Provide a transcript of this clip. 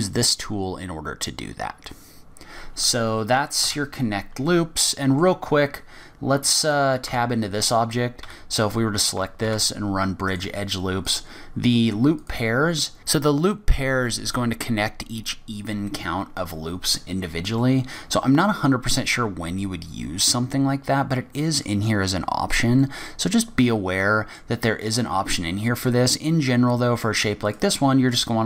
this tool in order to do that. So that's your connect loops, and real quick, let's tab into this object. So if we were to select this and run bridge edge loops, the loop pairs, so the loop pairs is going to connect each even count of loops individually. So I'm not 100% sure when you would use something like that, but it is in here as an option. So just be aware that there is an option in here for this. In general though, for a shape like this one, you're just going